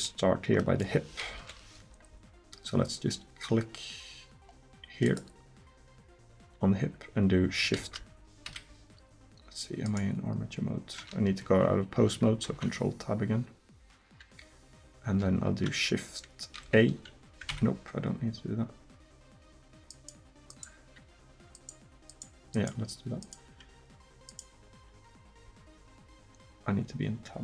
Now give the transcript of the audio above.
start here by the hip. So let's just click here on the hip and do shift. Let's see, am I in armature mode? I need to go out of post mode, so Control Tab again. And then I'll do shift A. Nope, I don't need to do that. Yeah, let's do that. I need to be in tab.